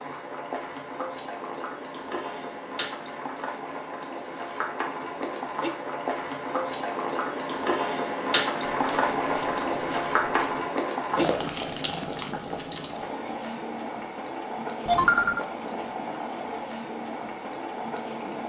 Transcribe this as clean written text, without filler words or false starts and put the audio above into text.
(no speech)